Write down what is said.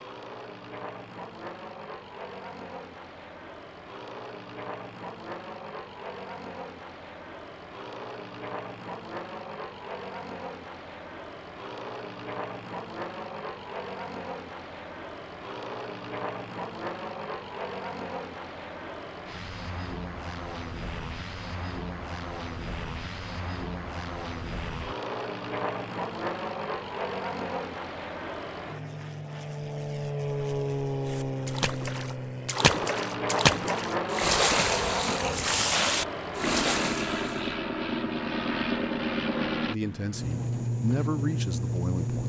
The intensity never reaches the boiling point.